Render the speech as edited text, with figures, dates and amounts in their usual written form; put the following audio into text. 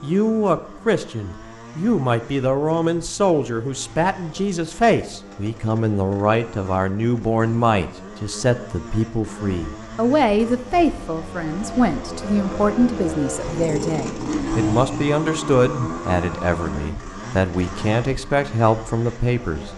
You a Christian? You might be the Roman soldier who spat in Jesus' face. We come in the right of our newborn might to set the people free. Away the faithful friends went to the important business of their day. It must be understood, added Everly, that we can't expect help from the papers.